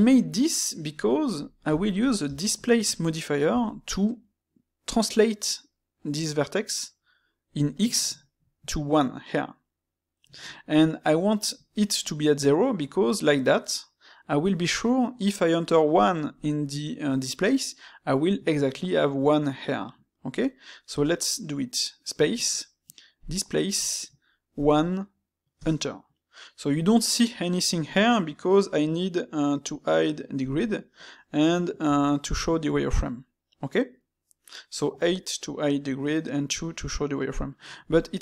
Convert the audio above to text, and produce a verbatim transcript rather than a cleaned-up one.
made this because I will use a displace modifier to translate this vertex in x to one here. And I want it to be at zero because like that I will be sure if I enter one in the uh, displace, I will exactly have one here. Okay, so let's do it. Space, displace, one, enter. So you don't see anything here because I need uh, to hide the grid and uh, to show the wireframe. Okay, so eight to hide the grid and two to show the wireframe. But it